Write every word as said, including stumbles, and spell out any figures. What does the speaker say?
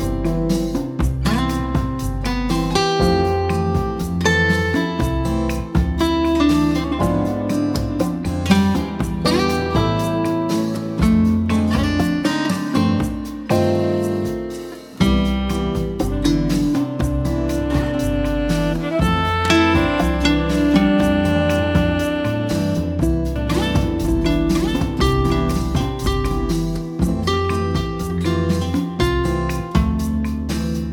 (no speech)